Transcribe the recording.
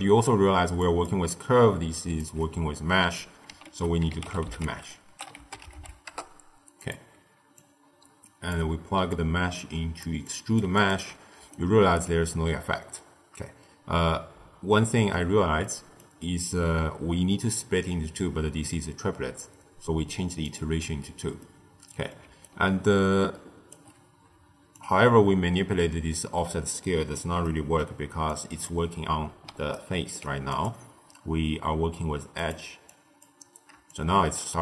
You also realize we're working with curve. This is working with mesh. So we need to curve to mesh. Okay. And we plug the mesh into extrude mesh. You realize there's no effect. Okay. One thing I realized is we need to split into two, but this is a triplet. So we change the iteration into two. Okay. And however we manipulate this offset scale, does not really work because it's working on the face right now. We are working with edge. So now it's